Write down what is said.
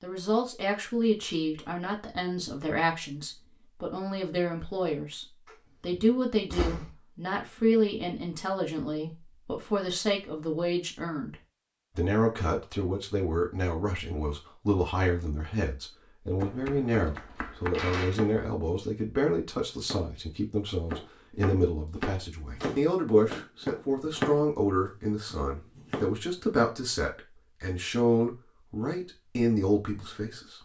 The results actually achieved are not the ends of their actions, but only of their employers. They do what they do, not freely and intelligently, but for the sake of the wage earned. The narrow cut through which they were now rushing was little higher than their heads, and was very narrow, so that by raising their elbows they could barely touch the sides and keep themselves in the middle of the passageway. The elder bush sent forth a strong odor in the sun that was just about to set, and shone right in the old people's faces.